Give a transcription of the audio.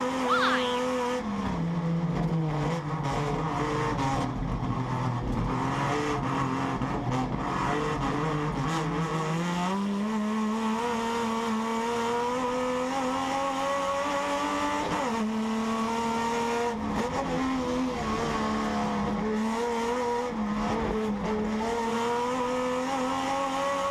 (no speech)